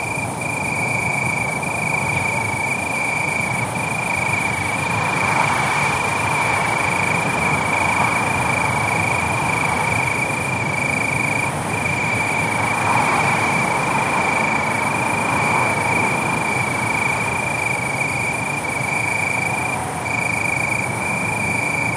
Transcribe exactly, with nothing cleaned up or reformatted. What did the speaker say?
(no speech)